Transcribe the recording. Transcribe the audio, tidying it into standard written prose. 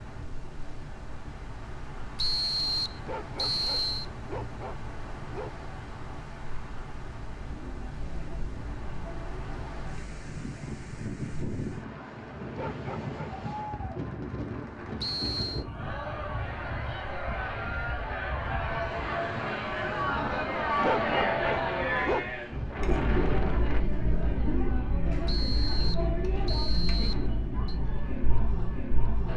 (no speech)